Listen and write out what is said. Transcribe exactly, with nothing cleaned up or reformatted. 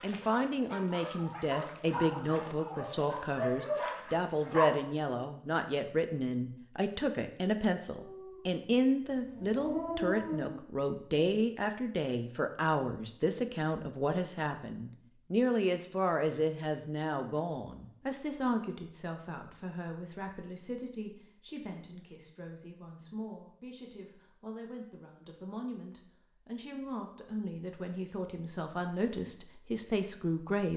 and finding on Macon's desk a big notebook with soft covers, dappled red and yellow, not yet written in, I took it and a pencil, and in the little turret nook wrote day after day for hours this account of what has happened, nearly as far as it has now gone. As this argued itself out for her with rapid lucidity, she bent and kissed Rosie once more, appreciative, while they went the round of the monument, and she remarked only that when he thought himself unnoticed his face grew grave